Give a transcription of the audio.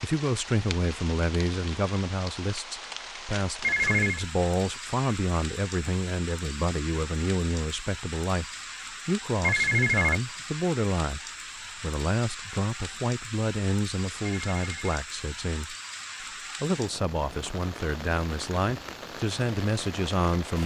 If you go straight away from levies and government house lists, past trades balls, far beyond everything and everybody you ever knew in your respectable life, you cross, in time, the borderline, where the last drop of white blood ends and the full tide of black sets in. A little sub-office 1/3 down this line to send messages on from